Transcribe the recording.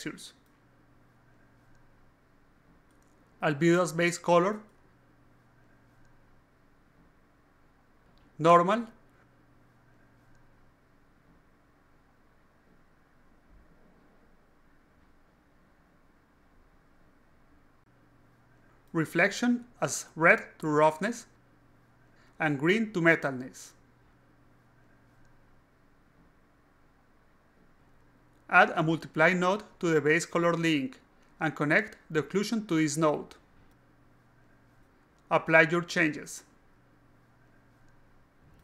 Cheers. Albedo's base color. Normal. Reflection as red to roughness and green to metalness. Add a multiply node to the base color link and connect the occlusion to this node. Apply your changes.